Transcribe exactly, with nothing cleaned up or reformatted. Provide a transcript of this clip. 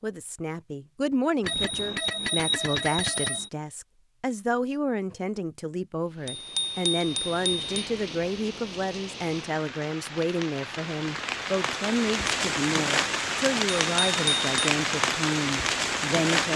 with a snappy, "Good morning, pitcher." Maxwell dashed at his desk, as though he were intending to leap over it, and then plunged into the great heap of letters and telegrams waiting there for him. Go ten leagues to the north, till you arrive at a gigantic tomb. Then